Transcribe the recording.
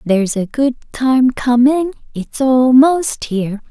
There's a good time coming, it's almost here.